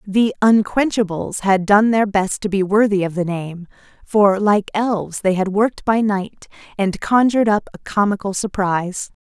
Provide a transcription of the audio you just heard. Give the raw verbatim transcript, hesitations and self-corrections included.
The Unquenchables had done their best to be worthy of the name, for, like elves, they had worked by night and conjured up a comical surprise.